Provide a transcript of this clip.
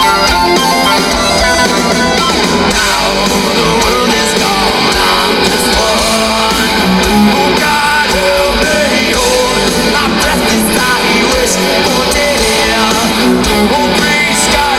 (no speech)